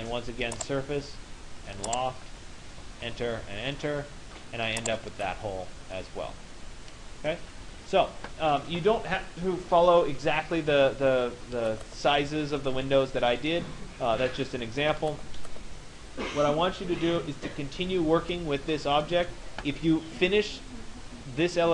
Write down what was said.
And once again, surface and loft, enter and enter, and I end up with that hole as well. Okay, so you don't have to follow exactly the sizes of the windows that I did. That's just an example. What I want you to do is to continue working with this object. If you finish this